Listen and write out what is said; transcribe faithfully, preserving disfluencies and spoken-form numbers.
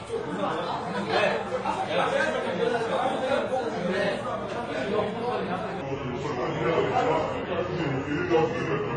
(no speech)